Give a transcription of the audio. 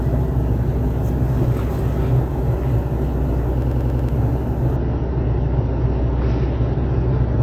(no speech)